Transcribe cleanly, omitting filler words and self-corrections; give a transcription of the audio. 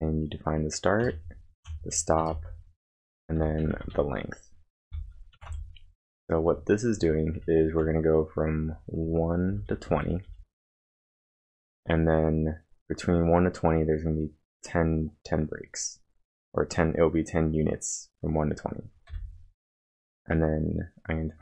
and you define the start, the stop, and then the length. So what this is doing is we're going to go from 1 to 20, and then between 1 to 20 there's going to be 10 breaks, or it'll be 10 units from 1 to 20. And then I'm going to